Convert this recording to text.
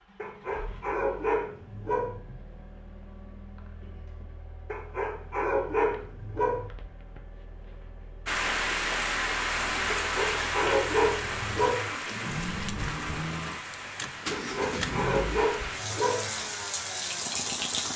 (no speech)